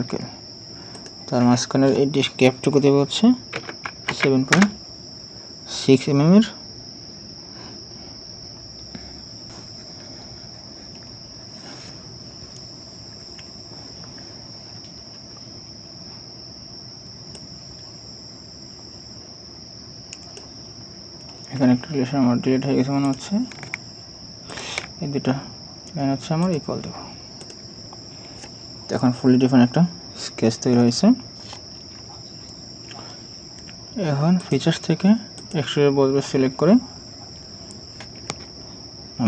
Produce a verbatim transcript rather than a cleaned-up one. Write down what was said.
ওকে, তার মাঝখানের এই ডিশ গ্যাপটুকু দেবো হচ্ছে seven point six M M এর। এখানে একটা রিলেশন আমার ডিলিট হয়ে গেছে মনে হচ্ছে, এই দুটা লাইন হচ্ছে আমার ইকুয়াল দেব। এখন ফুলি ডিফাইন একটা স্কেচ তৈরি হয়েছে। এখন ফিচার্স থেকে এক্সট্রুড বলবে সিলেক্ট করে